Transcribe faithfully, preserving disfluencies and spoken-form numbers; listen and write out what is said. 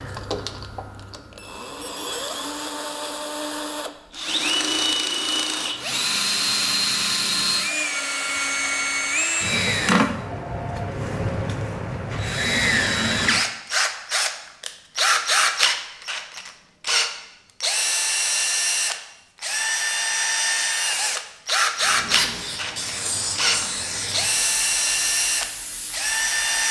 (no speech)